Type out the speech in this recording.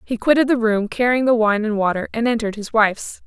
He quitted the room carrying the wine and water and entered his wife's.